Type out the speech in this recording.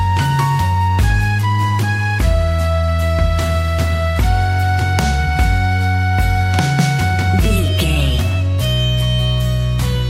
(no speech)